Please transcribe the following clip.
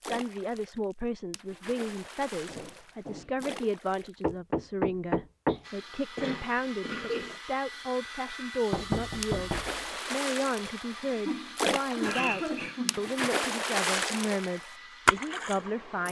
and the other small persons with wings and feathers had discovered the advantages of the syringa. It kicked and pounded, but the stout old-fashioned door did not yield. Marianne could be heard crying it out. Children looked at each other and murmured, "Isn't the gobbler fine?"